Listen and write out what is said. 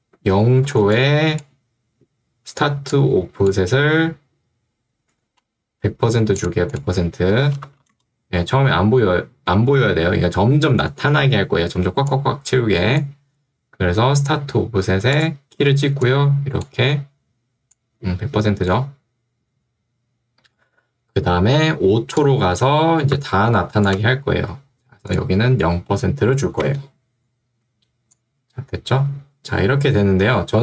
0초에 스타트 오프셋을 100% 줄게요. 100%. 네, 처음에 안 보여야 돼요. 이게 점점 나타나게 할 거예요. 점점 꽉꽉꽉 채우게. 그래서 스타트 오프셋에 키를 찍고요. 이렇게 100%죠. 그 다음에 5초로 가서 이제 다 나타나게 할 거예요. 그래서 여기는 0%를 줄 거예요. 자, 됐죠? 자, 이렇게 되는데요.